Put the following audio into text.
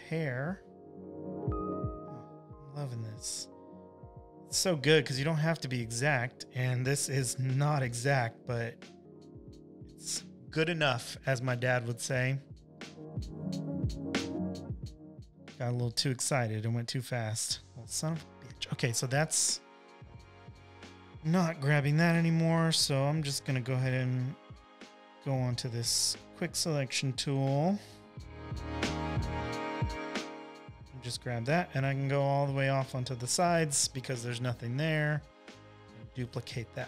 Repair. Oh, I'm loving this. It's so good because you don't have to be exact, and this is not exact, but it's good enough, as my dad would say. Got a little too excited and went too fast. Well, son of a bitch. Okay, so that's not grabbing that anymore, so I'm just going to go ahead and go on to this quick selection tool. Just grab that, and I can go all the way off onto the sides because there's nothing there. Duplicate that